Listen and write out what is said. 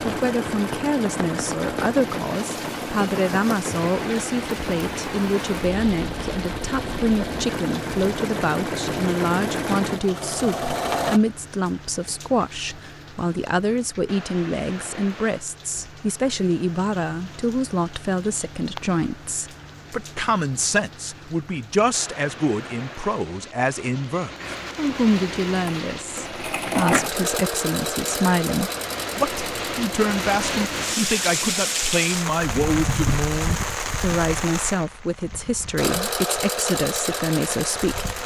Whether from carelessness or other cause, Padre Damaso received a plate in which a bare neck and a tough wing of chicken floated about in a large quantity of soup amidst lumps of squash, while the others were eating legs and breasts, especially Ibarra, to whose lot fell the second joints. But common sense would be just as good in prose as in verse. From whom did you learn this? Asked His Excellency, smiling. What? Returned Bascom. You think I could not plain my woes to the moon? Arise myself with its history, its exodus, if I may so speak,